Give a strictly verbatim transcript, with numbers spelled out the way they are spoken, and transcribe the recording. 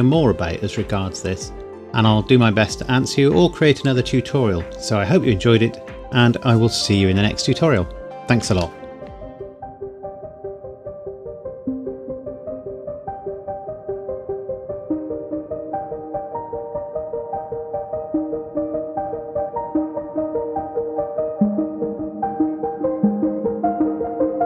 more about as regards this, and I'll do my best to answer you or create another tutorial. So I hope you enjoyed it, and I will see you in the next tutorial. Thanks a lot.